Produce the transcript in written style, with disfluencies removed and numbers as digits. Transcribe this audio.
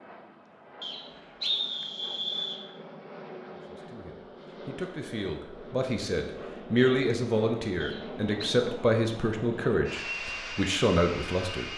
He took the field, but he said, merely as a volunteer, and except by his personal courage, which shone out with lustre.